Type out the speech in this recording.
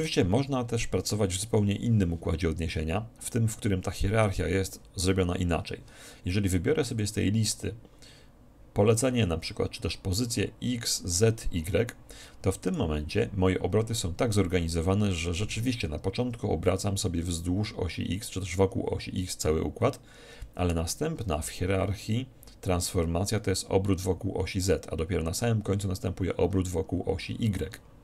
Oczywiście można też pracować w zupełnie innym układzie odniesienia, w tym, w którym ta hierarchia jest zrobiona inaczej. Jeżeli wybiorę sobie z tej listy polecenie na przykład, czy też pozycję X, Z, Y, to w tym momencie moje obroty są tak zorganizowane, że rzeczywiście na początku obracam sobie wzdłuż osi X, czy też wokół osi X cały układ, ale następna w hierarchii transformacja to jest obrót wokół osi Z, a dopiero na samym końcu następuje obrót wokół osi Y.